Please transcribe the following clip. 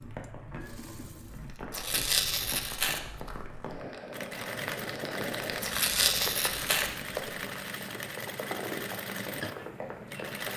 (no speech)